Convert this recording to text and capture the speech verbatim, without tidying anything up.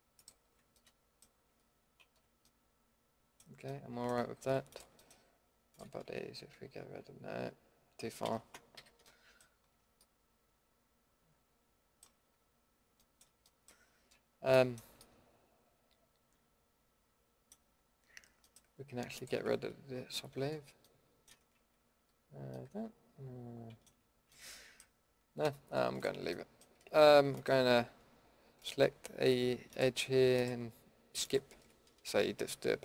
Okay, I'm alright with that. How about these if we get rid of that? Too far. Um, we can actually get rid of this, I believe. Uh, that? Uh, no, I'm going to leave it. Um, I'm going to select a edge here and skip. So you just do it